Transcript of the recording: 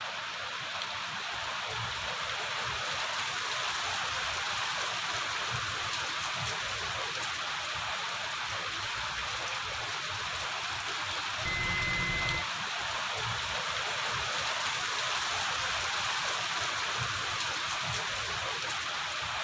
(no speech)